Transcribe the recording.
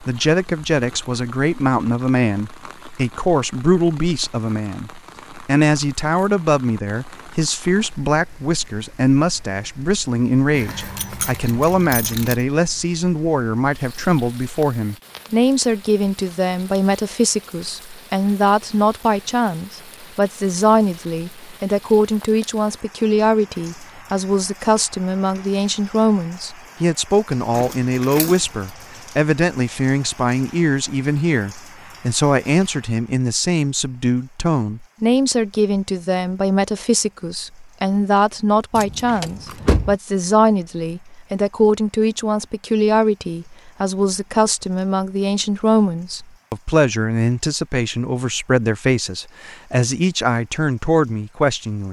The Jetic of Jetics was a great mountain of a man, a coarse, brutal beast of a man. And as he towered above me there, his fierce black whiskers and mustache bristling in rage, I can well imagine that a less seasoned warrior might have trembled before him. Names are given to them by Metaphysicus, and that not by chance, but designedly, and according to each one's peculiarity, as was the custom among the ancient Romans. He had spoken all in a low whisper, evidently fearing spying ears even here, and so I answered him in the same subdued tone. Names are given to them by Metaphysicus, and that not by chance, but designedly, and according to each one's peculiarity, as was the custom among the ancient Romans. Of pleasure and anticipation overspread their faces, as each eye turned toward me questioningly.